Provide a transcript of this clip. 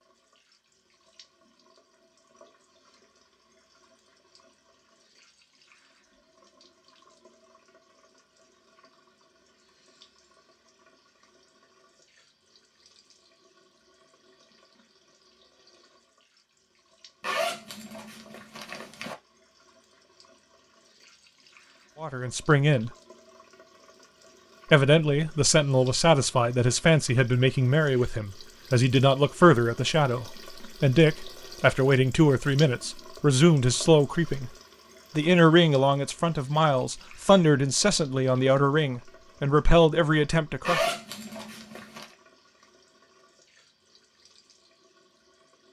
Water and spring in. Evidently, the sentinel was satisfied that his fancy had been making merry with him, as he did not look further at the shadow, and Dick, after waiting 2 or 3 minutes, resumed his slow creeping. The inner ring along its front of miles thundered incessantly on the outer ring, and repelled every attempt to crush it.